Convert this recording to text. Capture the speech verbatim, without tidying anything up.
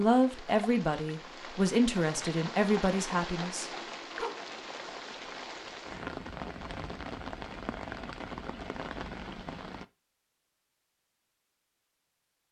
loved everybody, was interested in everybody's happiness.